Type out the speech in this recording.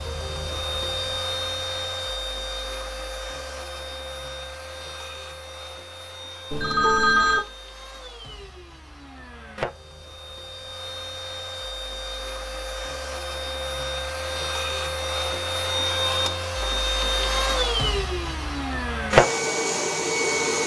(no speech)